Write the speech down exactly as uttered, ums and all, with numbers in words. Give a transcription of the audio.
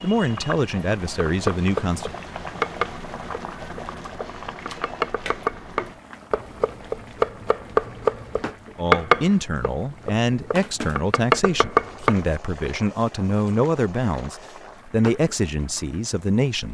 The more intelligent adversaries of the new constitution. All internal and external taxation. That provision ought to know no other bounds than the exigencies of the nation.